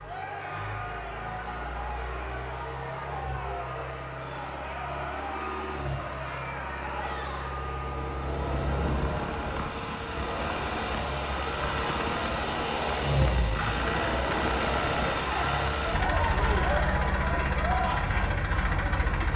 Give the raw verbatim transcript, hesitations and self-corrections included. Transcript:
(no speech)